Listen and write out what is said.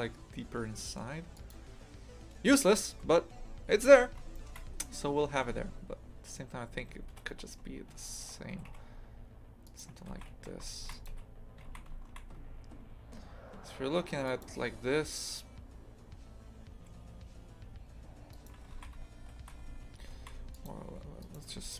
like deeper inside. Useless, but it's there. So we'll have it there. But at the same time, I think it could just be the same. Something like this. So if you're looking at it like this, well, let's just